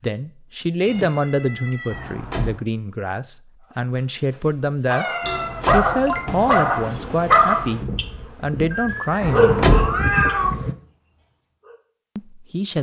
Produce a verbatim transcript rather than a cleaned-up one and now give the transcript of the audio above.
Then she laid them under the juniper tree in the green grass, and when she had put them there, she felt all at once quite happy and did not cry any more. He shall